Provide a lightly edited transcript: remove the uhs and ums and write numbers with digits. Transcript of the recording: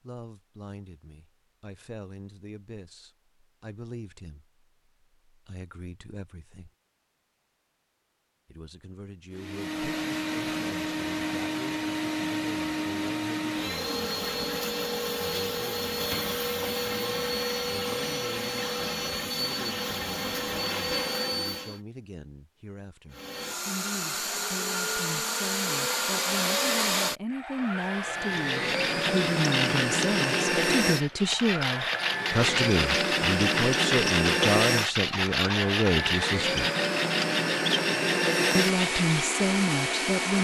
Love blinded me. I fell into the abyss. I believed him. I agreed to everything. It was a converted Jew who we shall meet again hereafter. Indeed, they loved him so much that whenever they had anything nice to eat, they denied themselves to give it to Shiro. Trust to me, and be quite certain that God has sent me on your way to sister. They loved him so much that when